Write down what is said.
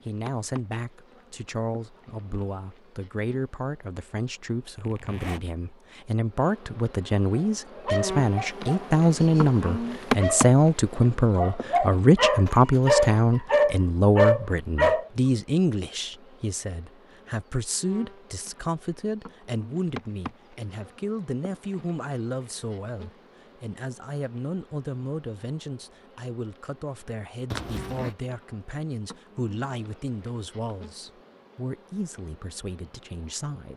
He now sent back to Charles of Blois the greater part of the French troops who accompanied him, and embarked with the Genoese and Spanish, 8,000 in number, and sailed to Quimperle, a rich and populous town in Lower Brittany. "These English," he said, "have pursued, discomfited, and wounded me, and have killed the nephew whom I loved so well. And as I have none other mode of vengeance, I will cut off their heads before their companions who lie within those walls," were easily persuaded to change sides.